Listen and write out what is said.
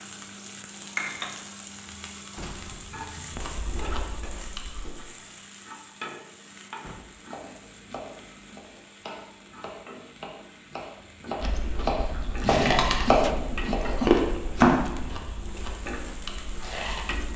(no speech)